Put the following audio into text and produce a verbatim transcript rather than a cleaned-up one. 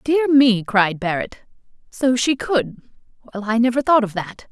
"Dear me," cried Barrett. "So she could. Well, I never thought of that."